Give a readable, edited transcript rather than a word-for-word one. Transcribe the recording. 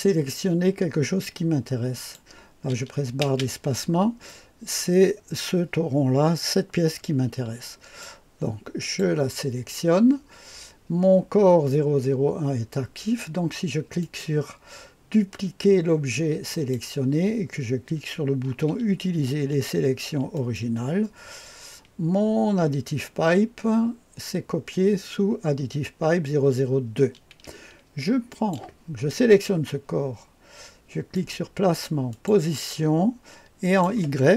sélectionner quelque chose qui m'intéresse. Là, je presse barre d'espacement. C'est ce tauron-là, cette pièce qui m'intéresse. Donc, je la sélectionne. Mon corps 001 est actif. Donc, si je clique sur dupliquer l'objet sélectionné et que je clique sur le bouton utiliser les sélections originales, mon additive pipe s'est copié sous additive pipe 002. Je sélectionne ce corps, je clique sur placement, position et en Y,